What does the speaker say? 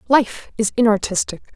Life is inartistic.